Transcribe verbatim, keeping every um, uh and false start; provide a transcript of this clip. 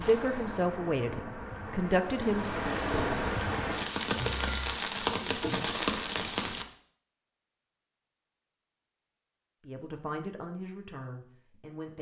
vicar himself awaited him, conducted him to the be able to find it on his return, and went